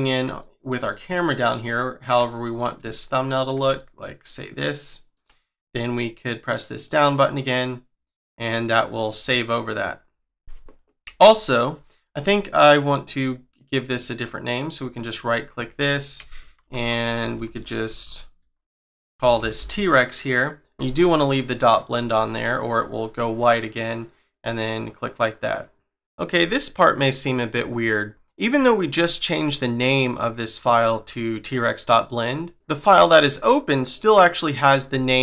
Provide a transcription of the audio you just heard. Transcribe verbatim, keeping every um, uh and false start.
in with our camera down here, however we want this thumbnail to look, like say this, then we could press this down button again, and that will save over that. Also, I think I want to give this a different name, so we can just right click this, and we could just call this T-Rex here. You do want to leave the dot blend on there, or it will go white again, and then click like that. Okay, this part may seem a bit weird. Even though we just changed the name of this file to T-Rex dot blend, the file that is open still actually has the name